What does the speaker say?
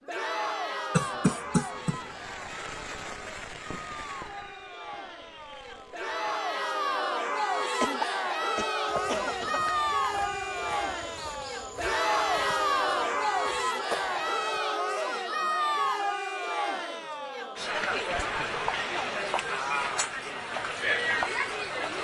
(no speech)